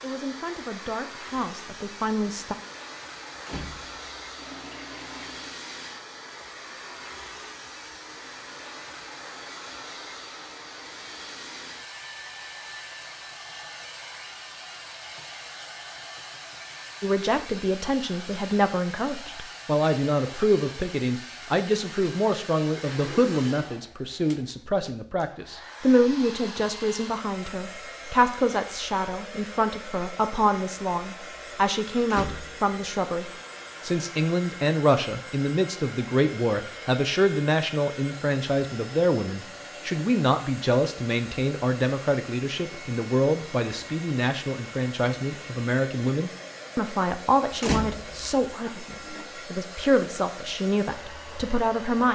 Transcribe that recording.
It was in front of a dark house that they finally stopped. He rejected the attentions they had never encouraged. While I do not approve of picketing, I disapprove more strongly of the hoodlum methods pursued in suppressing the practice. The moon, which had just risen behind her, cast Cosette's shadow in front of her upon this lawn, as she came out from the shrubbery. Since England and Russia, in the midst of the Great War, have assured the national enfranchisement of their women, should we not be jealous to maintain our democratic leadership in the world by the speedy national enfranchisement of American women? All that she wanted so ardently. It was purely selfish, she knew that, to put out of her mind.